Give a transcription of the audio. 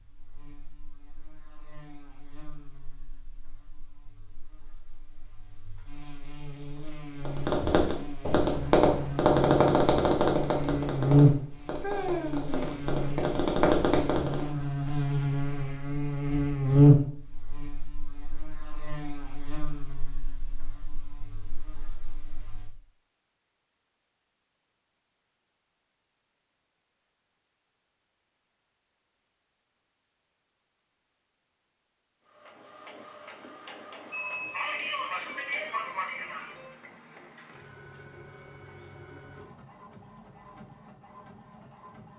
(no speech)